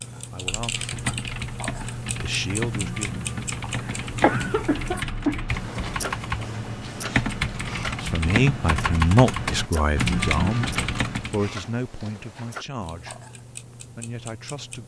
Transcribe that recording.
I will not. The shield was good. As for me, I cannot describe these arms, for it is no point of my charge, and yet I trust to